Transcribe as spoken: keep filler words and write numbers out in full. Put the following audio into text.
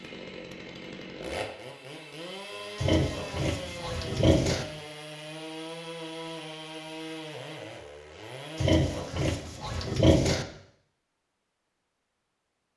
(no speech)